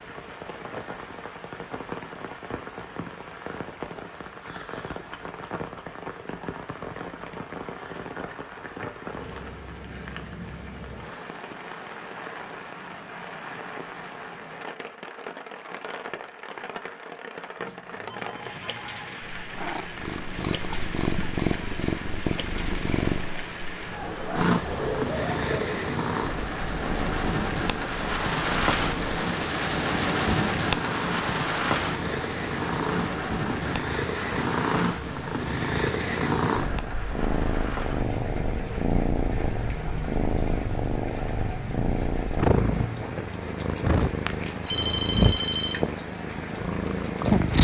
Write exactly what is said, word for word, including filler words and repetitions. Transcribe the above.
(no speech)